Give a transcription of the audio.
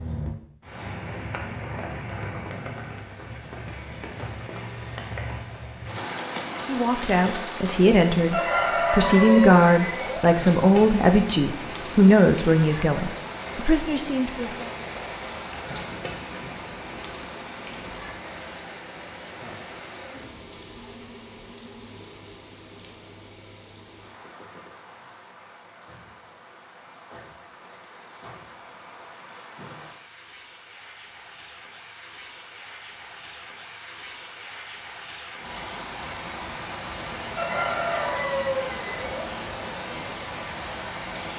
He walked out as he had entered, preceding the guard like some old habitué who knows where he is going. The prisoner seemed to reflect.